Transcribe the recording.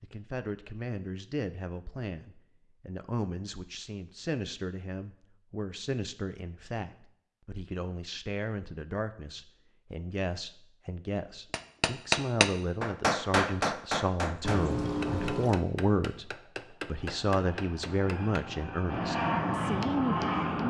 The Confederate commanders did have a plan, and the omens which seemed sinister to him were sinister in fact, but he could only stare into the darkness and guess and guess. Dick smiled a little at the sergeant's solemn tone and formal words, but he saw that he was very much in earnest. See anybody?